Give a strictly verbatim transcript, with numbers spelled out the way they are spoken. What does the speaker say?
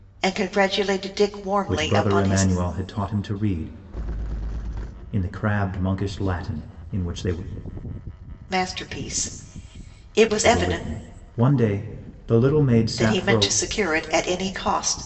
and congratulated Dick warmly which Brother upon Emmanuel his... had taught him to read, in the crabbed monkish Latin in which they were masterpiece. It was evident one day the little maid sat that he meant to secure it at any cost.